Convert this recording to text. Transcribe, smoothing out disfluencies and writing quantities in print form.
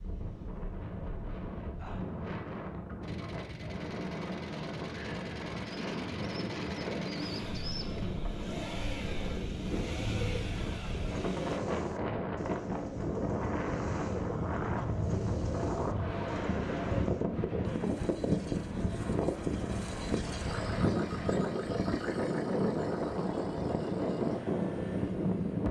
(no speech)